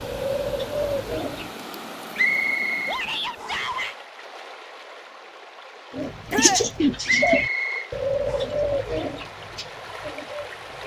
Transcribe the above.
(no speech)